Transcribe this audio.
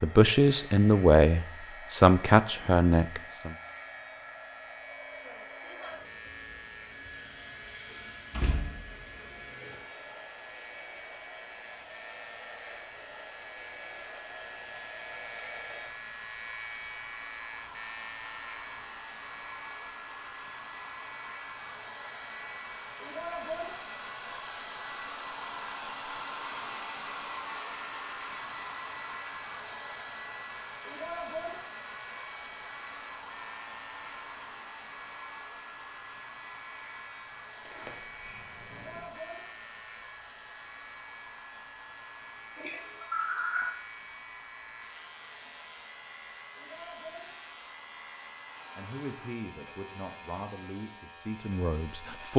The bushes in the way, some catch her neck, some... And who is he that would not rather lose his Seaton robes,